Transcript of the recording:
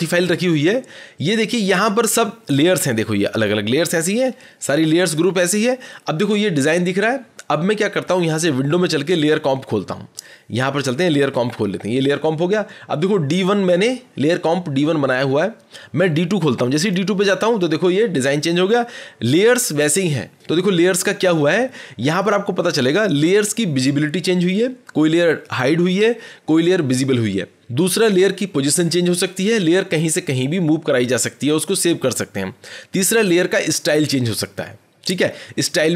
File रखी हुई है। ये देखिए यहाँ पर सब लेयर्स हैं, देखो ये अलग अलग लेयर्स ऐसी हैं, सारी लेयर्स ग्रुप ऐसी है। अब देखो ये डिज़ाइन दिख रहा है। अब मैं क्या करता हूँ, यहाँ से विंडो में चल के लेयर कॉम्प खोलता हूँ। यहाँ पर चलते हैं, लेयर कॉम्प खोल लेते हैं। ये लेयर कॉम्प हो गया। अब देखो D1 मैंने लेयर कॉम्प D1 बनाया हुआ है। मैं D2 खोलता हूँ। जैसे ही D2 पे जाता हूँ तो देखो ये डिज़ाइन चेंज हो गया, लेयर्स वैसे ही हैं। तो देखो लेयर्स का क्या हुआ है, यहाँ पर आपको पता चलेगा लेयर्स की विजिबिलिटी चेंज हुई है, कोई लेयर हाइड हुई है, कोई लेयर विजिबल हुई है। दूसरा, लेयर की पोजीशन चेंज हो सकती है, लेयर कहीं से कहीं भी मूव कराई जा सकती है, उसको सेव कर सकते हैं। तीसरा, लेयर का स्टाइल चेंज हो सकता है। ठीक है, स्टाइल